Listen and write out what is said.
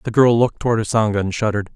The girl looked toward Usanga and shuddered.